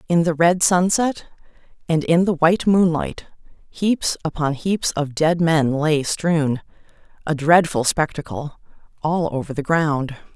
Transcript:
In the red sunset, and in the white moonlight, heaps upon heaps of dead men lay strewn, a dreadful spectacle, all over the ground.